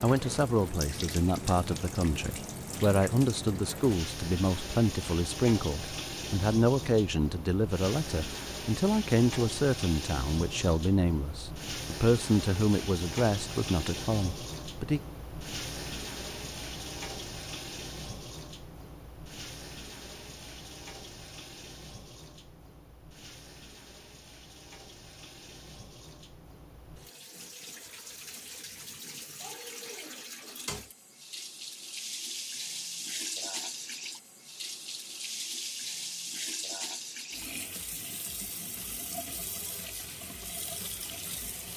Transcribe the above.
I went to several places in that part of the country, where I understood the schools to be most plentifully sprinkled, and had no occasion to deliver a letter, until I came to a certain town which shall be nameless. The person to whom it was addressed was not at home, but he...